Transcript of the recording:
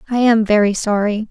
I am very sorry.